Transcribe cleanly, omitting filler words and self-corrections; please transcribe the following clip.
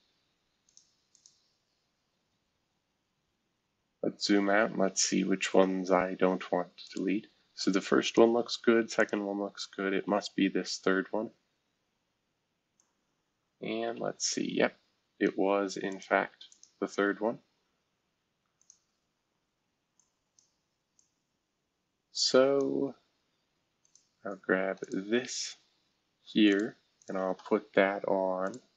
Let's zoom out and let's see which ones I don't want to delete. So the first one looks good, second one looks good. It must be this third one. And let's see, yep, it was in fact the third one. So I'll grab this here and I'll put that on